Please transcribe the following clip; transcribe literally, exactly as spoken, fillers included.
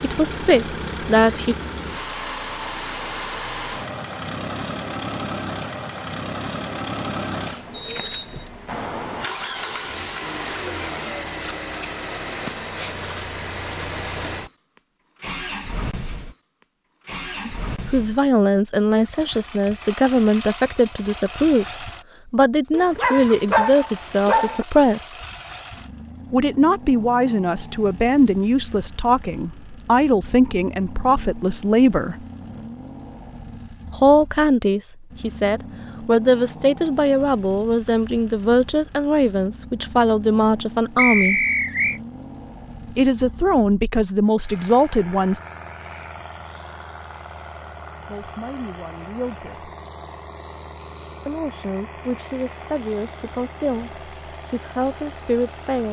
It was fate that he whose violence and licentiousness the government affected to disapprove, but did not really exert itself to suppress. Would it not be wise in us to abandon useless talking, idle thinking, and profitless labor? Whole counties, he said, were devastated by a rabble resembling the vultures and ravens which follow the march of an army. It is a throne because the most exalted ones, most mighty one wields it. Emotions which he was studious to conceal, his health and spirits failed.